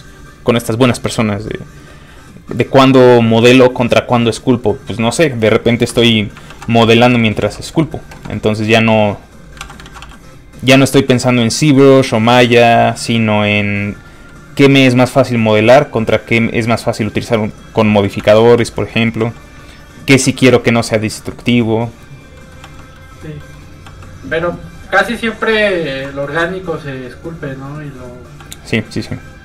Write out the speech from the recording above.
estas buenas personas de cuándo modelo contra cuándo esculpo. Pues no sé, de repente estoy modelando mientras esculpo, entonces ya no estoy pensando en ZBrush o Maya, sino en qué me es más fácil modelar contra qué es más fácil utilizar con modificadores, por ejemplo, que si quiero que no sea destructivo. Sí. Pero casi siempre lo orgánico se esculpe, ¿no? Sí.